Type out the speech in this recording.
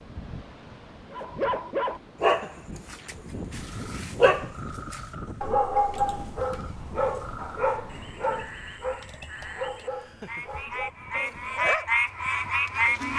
(no speech)